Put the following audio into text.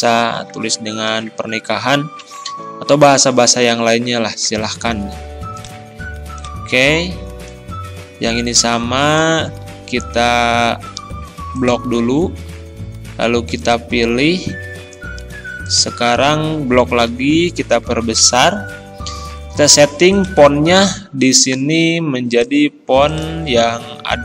kita tulis dengan pernikahan atau bahasa-bahasa yang lainnya lah, silahkan. Oke, yang ini sama, kita blok dulu, lalu kita pilih. Sekarang blok lagi, kita perbesar. Kita setting fontnya di sini menjadi font yang ada